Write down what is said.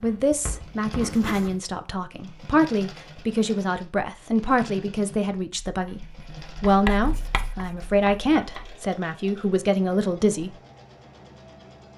With this, Matthew's companion stopped talking, partly because she was out of breath, and partly because they had reached the buggy. "Well now, I'm afraid I can't," said Matthew, who was getting a little dizzy.